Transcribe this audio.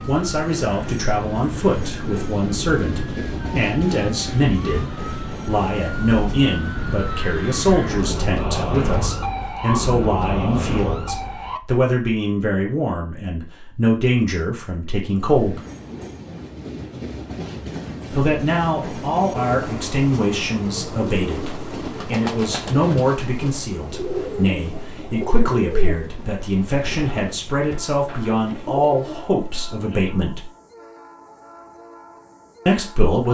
Once I resolved to travel on foot with one servant, and, as many did, lie at no inn, but carry a soldier's tent with us, and so lie in the fields, the weather being very warm, and no danger from taking cold. So that now all our extenuations abated, and it was no more to be concealed. Nay, it quickly appeared that the infection had spread itself beyond all hopes of abatement. Next bill was